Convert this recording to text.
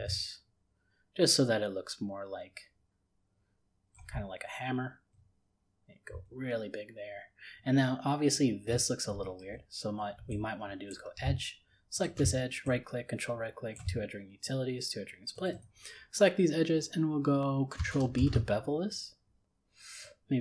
this, just so that it looks more like kind of like a hammer. And go really big there. And now obviously this looks a little weird, so what we might want to do is go edge. Select this edge, right click, control right click, 2-edge ring utilities, 2-edge ring split. Select these edges and we'll go control B to bevel this.